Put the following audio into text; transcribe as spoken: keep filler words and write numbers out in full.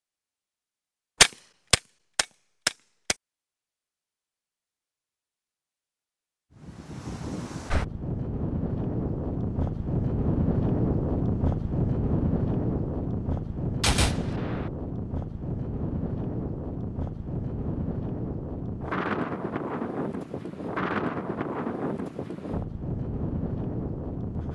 (no speech)